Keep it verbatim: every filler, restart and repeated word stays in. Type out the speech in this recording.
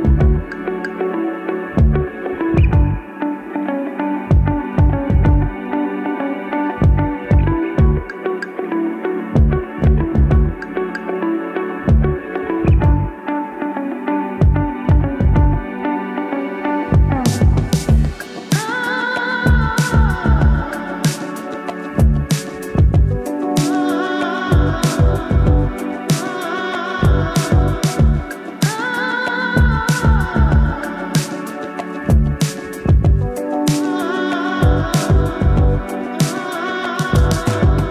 (no speech)